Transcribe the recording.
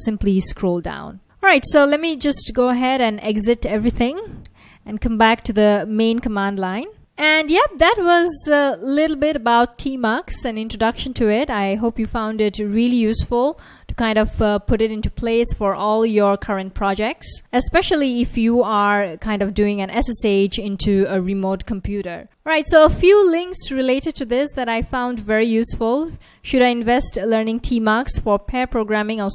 simply scroll down. Alright, so let me just go ahead and exit everything and come back to the main command line. And yep, that was a little bit about Tmux, an introduction to it. I hope you found it really useful to kind of put it into place for all your current projects, especially if you are kind of doing an SSH into a remote computer. Alright, so a few links related to this that I found very useful. Should I invest learning Tmux for pair programming or